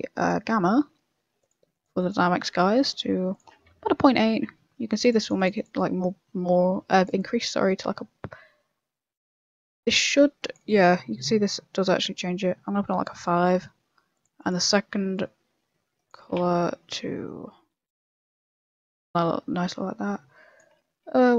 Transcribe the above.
gamma for the dynamics guys to about a 0.8. You can see this will make it like more increase, sorry, to like a. This should, yeah, you can see this does actually change it. I'm gonna put on like a 5, and the second color to nicely like that.